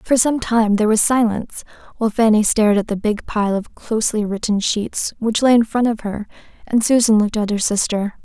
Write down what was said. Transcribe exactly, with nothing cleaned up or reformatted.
For some time there was silence, while Fanny stared at the big pile of closely written sheets which lay in front of her, and Susan looked at her sister.